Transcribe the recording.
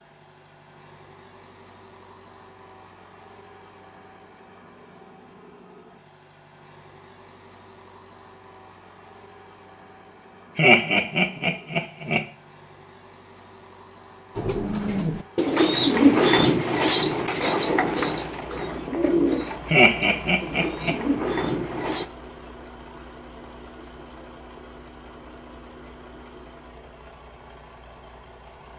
(no speech)